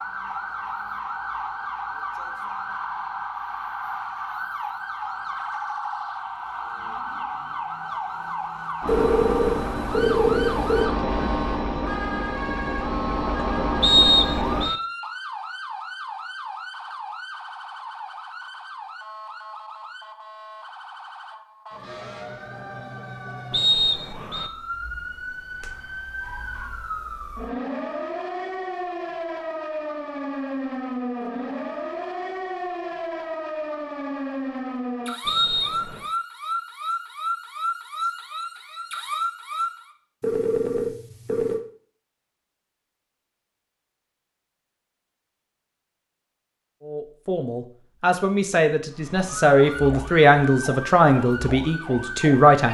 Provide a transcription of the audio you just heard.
Or formal, as when we say that it is necessary for the 3 angles of a triangle to be equal to 2 right angles.